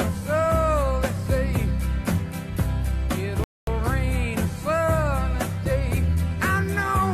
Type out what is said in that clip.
(no speech)